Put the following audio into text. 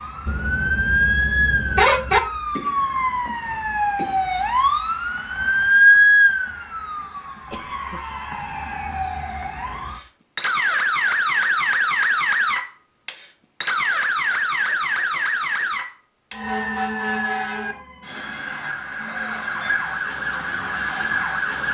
(no speech)